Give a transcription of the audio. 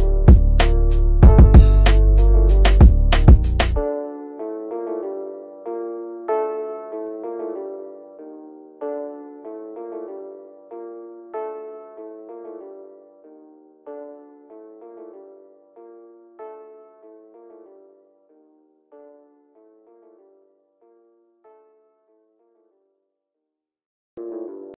(no speech)